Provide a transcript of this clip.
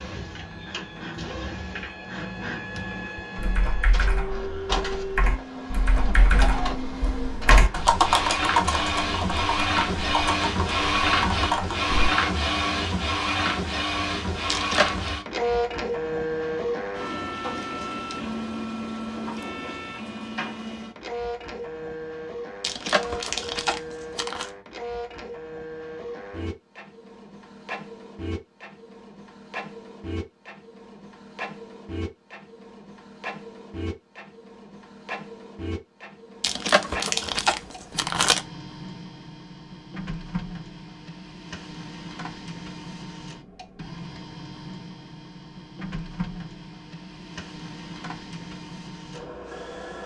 (no speech)